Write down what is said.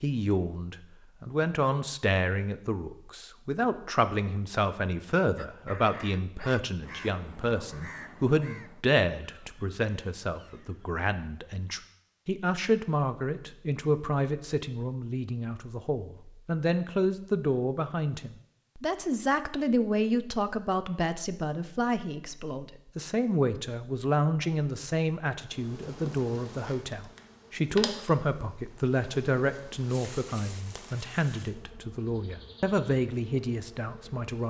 He yawned and went on staring at the rooks, without troubling himself any further about the impertinent young person who had dared to present herself at the grand entry. He ushered Margaret into a private sitting-room leading out of the hall, and then closed the door behind him. "That's exactly the way you talk about Betsy Butterfly," he exploded. The same waiter was lounging in the same attitude at the door of the hotel. She took from her pocket the letter direct to Norfolk Island and handed it to the lawyer. Whatever vaguely hideous doubts might arise